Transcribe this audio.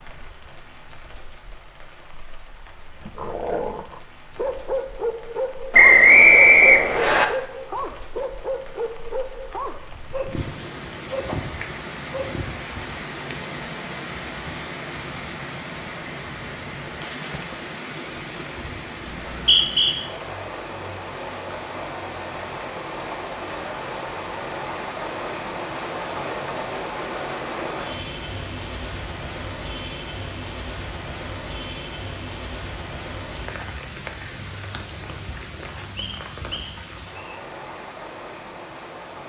(no speech)